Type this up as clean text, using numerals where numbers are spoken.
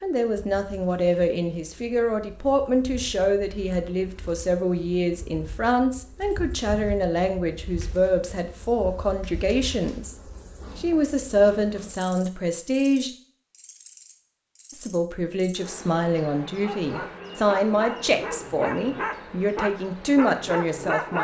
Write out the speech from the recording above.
and there was nothing whatever in his figure or deportment to show that he had lived for several years in France and could chatter in a language whose verbs had 4 conjugations. She was a servant of sound prestige, the privilege of smiling on duty. "Sign my cheques for me. You're taking too much on yourself, my